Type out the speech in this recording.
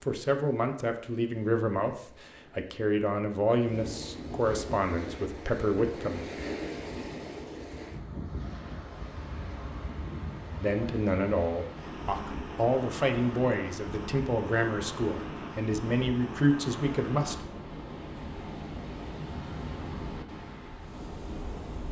For several months after leaving Rivermouth, I carried on a voluminous correspondence with Pepper Whitcomb. Then to none at all. All the fighting boys of the Timpole Grammar School, and as many recruits as we could muster.